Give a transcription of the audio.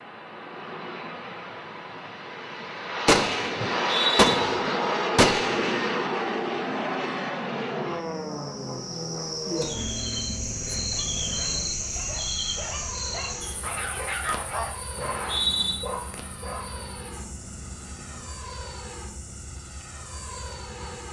(no speech)